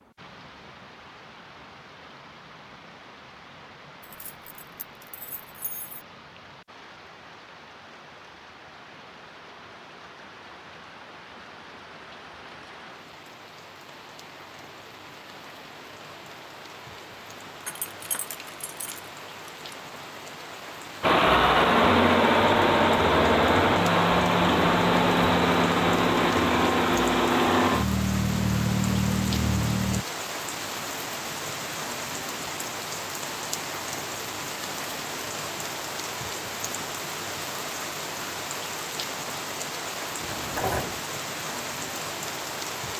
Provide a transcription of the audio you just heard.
(no speech)